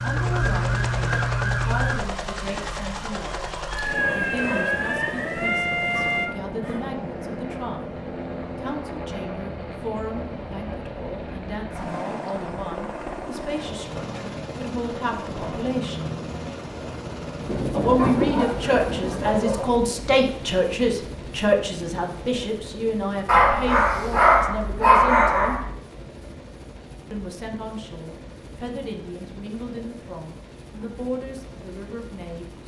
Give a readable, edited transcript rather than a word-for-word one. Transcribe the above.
But when we read of churches, as it's called state churches, churches that have bishops, you and I have to pay for, it never goes into, and were sent on shore, feathered Indians mingled in the throng, and the borders of the river of Nabe